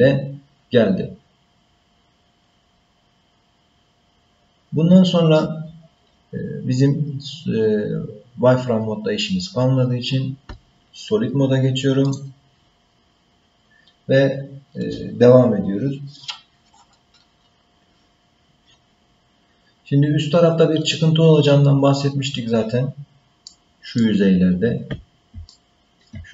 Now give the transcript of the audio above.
geldi. Bundan sonra bizim wireframe modda işimiz kalmadığı için solid moda geçiyorum ve devam ediyoruz. Şimdi üst tarafta bir çıkıntı olacağından bahsetmiştik zaten. Şu yüzeylerde.